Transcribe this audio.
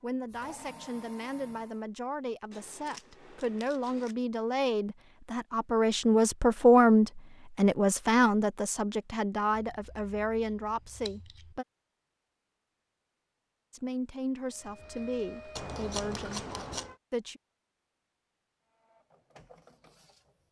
When the dissection demanded by the majority of the sect could no longer be delayed, that operation was performed, and it was found that the subject had died of ovarian dropsy, but maintained herself to be a virgin.